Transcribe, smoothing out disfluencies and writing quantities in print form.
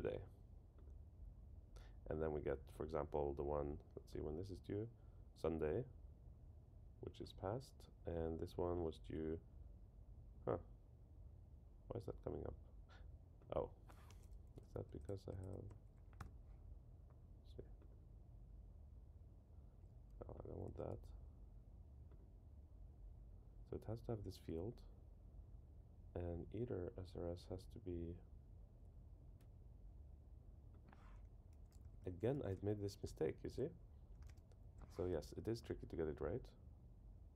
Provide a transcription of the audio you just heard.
today. And then we get, for example, the one, let's see when this is due, Sunday, which is past, and this one was due, why is that coming up? Oh, is that because I have, let's see, no, I don't want that. So it has to have this field, and either SRS has to be, again, I'd made this mistake, you see? So yes, it is tricky to get it right.